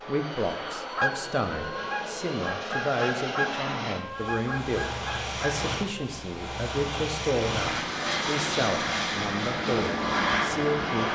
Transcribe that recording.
with blocks of stone similar to those of which I had the room built, a sufficiency of which are stored up in cellars No. 4, sealed with